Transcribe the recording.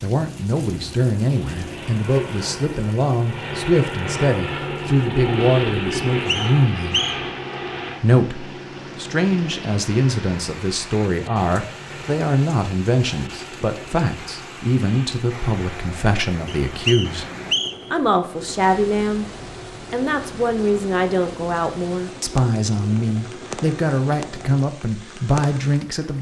There weren't nobody stirring anywhere, and the boat was slipping along, swift and steady, through the big water and the smoke of the moonbeam. Note: strange as the incidents of this story are, they are not inventions, but facts, even to the public confession of the accused. I'm awful shabby, ma'am, and that's one reason I don't go out more. Spies on me. They've got a right to come up and buy drinks at the